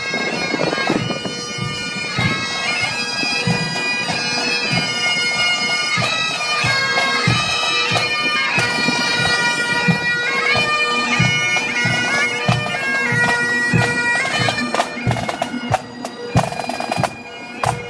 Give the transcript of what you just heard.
(no speech)